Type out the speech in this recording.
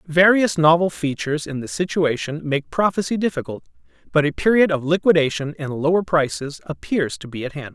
Various novel features in this situation make prophecy difficult, but a period of liquidation and lower prices appears to be at hand.